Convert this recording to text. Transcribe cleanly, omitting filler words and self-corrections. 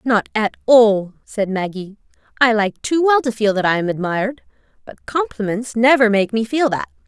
"Not at all," said Maggie. "I like too well to feel that I am admired, but compliments never make me feel that.